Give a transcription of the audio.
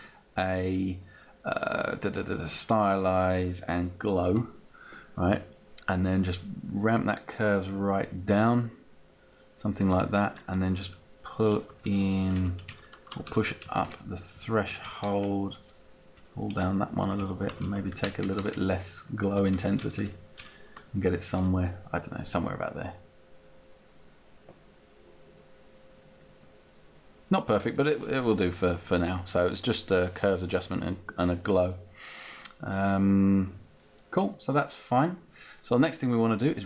a stylize and glow, right? And then just ramp that curves right down, something like that, and then just pull in or push up the threshold, pull down that one a little bit, and maybe take a little bit less glow intensity and get it somewhere, I don't know, somewhere about there. Not perfect, but it will do for now. So it's just a curves adjustment and a glow. Cool, so that's fine. So the next thing we want to do is